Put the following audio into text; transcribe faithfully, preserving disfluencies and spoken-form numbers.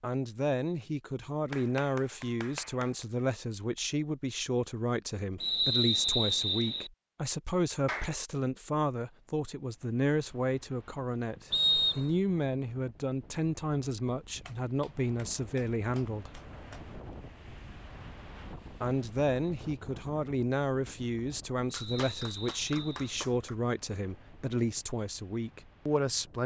and then he could hardly now refuse to answer the letters which she would be sure to write to him at least twice a week. I suppose her pestilent father thought it was the nearest way to a coronet. He knew men who had done ten times as much and had not been as severely handled. And then he could hardly now refuse to answer the letters which she would be sure to write to him at least twice a week. What a splendid